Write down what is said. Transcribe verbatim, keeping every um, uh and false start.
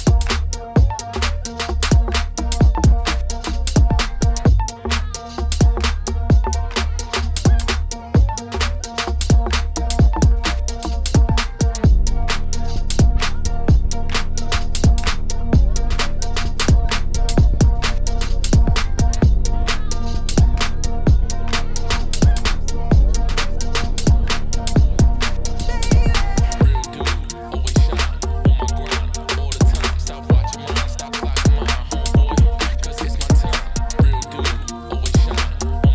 (no speech)